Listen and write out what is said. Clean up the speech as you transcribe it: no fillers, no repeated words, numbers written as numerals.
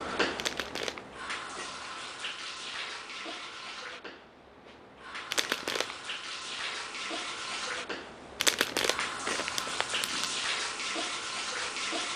(no speech)